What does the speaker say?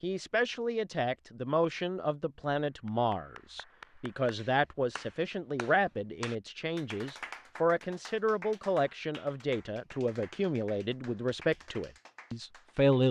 He specially attacked the motion of the planet Mars, because that was sufficiently rapid in its changes for a considerable collection of data to have accumulated with respect to it.